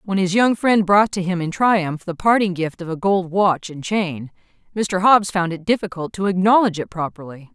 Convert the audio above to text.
When his young friend brought to him in triumph the parting gift of a gold watch and chain, Mr. Hobbs found it difficult to acknowledge it properly.